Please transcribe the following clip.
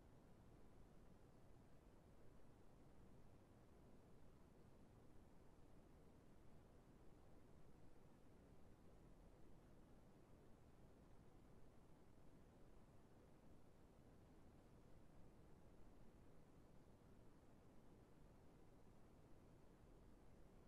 (no speech)